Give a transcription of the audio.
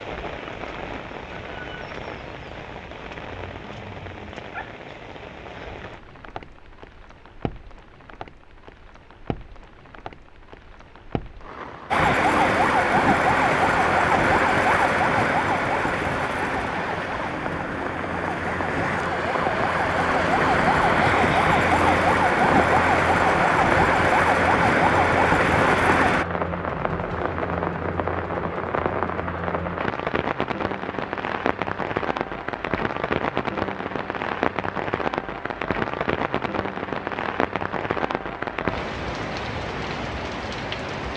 (no speech)